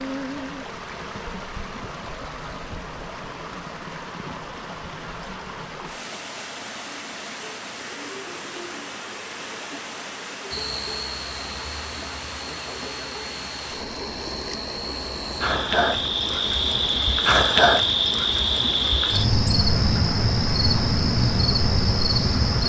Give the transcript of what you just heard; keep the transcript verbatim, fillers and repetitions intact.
(no speech)